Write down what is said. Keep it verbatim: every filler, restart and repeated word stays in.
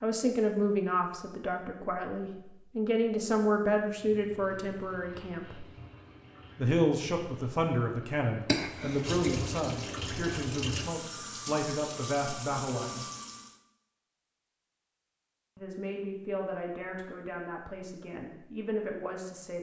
"I was thinking of moving off," said the doctor quietly, "and getting to somewhere better suited for a temporary camp." The hills shook with the thunder of the cannon, and the brilliant sun, piercing through the smoke, lighted up the vast battle line. "It has made me feel that I daren't go down that place again, even if it was to save